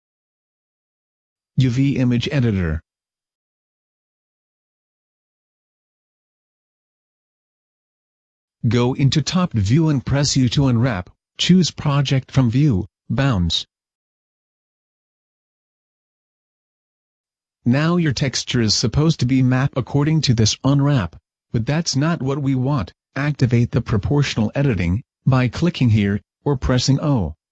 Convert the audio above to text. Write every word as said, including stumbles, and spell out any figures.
U V Image Editor. Go into Top View and press U to unwrap. Choose Project from View, Bounds. Now your texture is supposed to be mapped according to this unwrap, but that's not what we want. Activate the proportional editing by clicking here, or pressing O.